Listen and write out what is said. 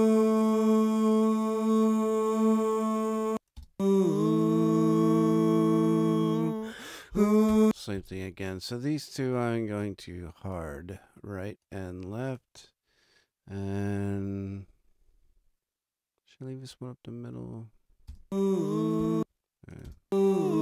Same thing again. So these two I'm going to hard, right and left. And should I leave this one up the middle?